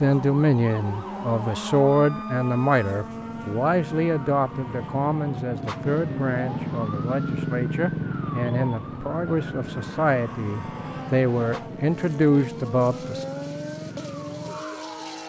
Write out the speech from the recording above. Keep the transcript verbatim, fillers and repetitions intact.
and dominion of the sword and the mitre, wisely adopted the commons as the third branch of the legislature, and in the progress of society they were introduced about the